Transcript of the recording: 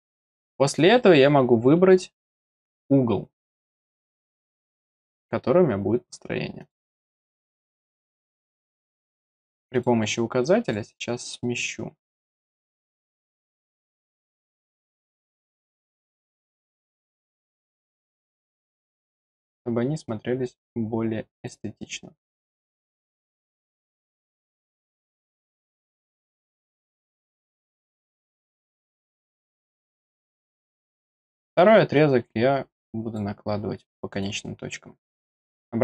После этого я могу выбрать угол, в котором у меня будет построение. При помощи указателя сейчас смещу. Чтобы они смотрелись более эстетично. Второй отрезок я буду накладывать по конечным точкам.